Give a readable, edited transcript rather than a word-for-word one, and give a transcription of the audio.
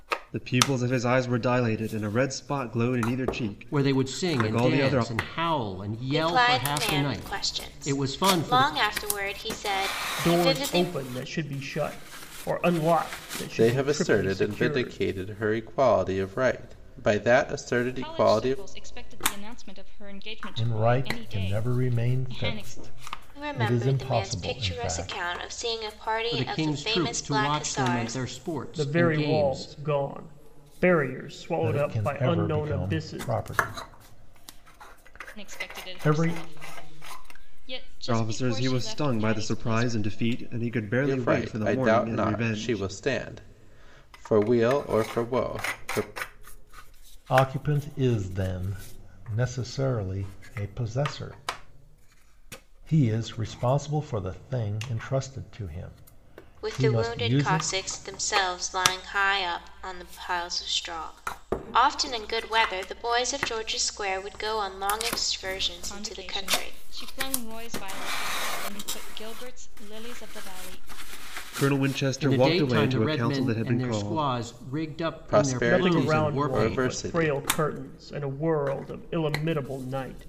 The pupils of his eyes were dilated, and a red spot glowed in either cheek. Where they would sing like and dance and howl and yell for half the night. Questions. It was fun for Long afterward, he said, doors open that should be shut, or unlocked that should be have asserted and vindicated her equality of right. By that asserted equality of... expected the announcement of her engagement to right can never remain fixed. Remembered the man's picturesque account of seeing a party of the famous Black Hussars. The very walls gone, barriers swallowed up by unknown abysses. For officers, he was stung by the surprise and defeat, and he could barely wait for the morning and revenge. She will stand, for weal or for woe. Occupant is, then, necessarily a possessor. He is responsible for the thing entrusted to him. With the wounded Cossacks themselves lying high up on the piles of straw. Often in good weather, the boys of George's Square would go on long excursions into the country. She flung Roy's violets and put Gilbert's lilies of the valley. Colonel Winchester walked away to a council that had been called. Squaws rigged up prosperity in their around frail curtains and a world of illimitable night.